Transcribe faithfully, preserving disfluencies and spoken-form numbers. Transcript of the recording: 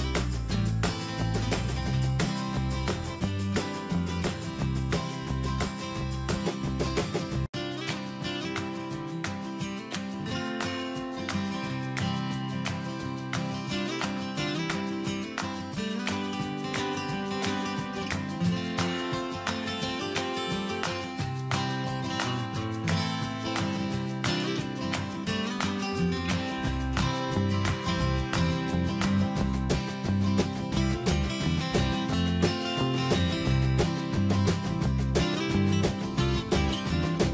(no speech)